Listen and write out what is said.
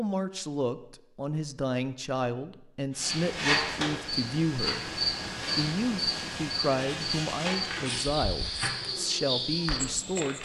March looked on his dying child, and smit with grief to view her. The youth, he cried, whom I exiled, shall be restored